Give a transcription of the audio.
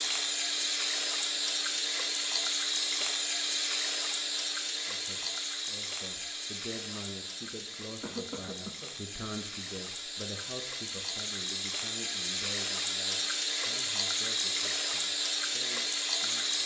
The dead man was seated close to the fire, who turned to them, but the housekeeper suddenly decided and buried his life, and himself with his son.